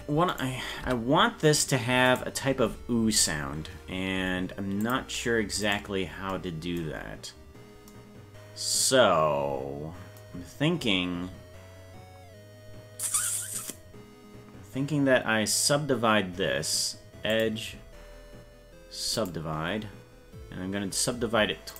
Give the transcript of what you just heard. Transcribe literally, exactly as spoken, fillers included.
what I, I want this to have a type of ooh sound, and I'm not sure exactly how to do that. So, I'm thinking... Thinking that I subdivide this, edge, subdivide, and I'm going to subdivide it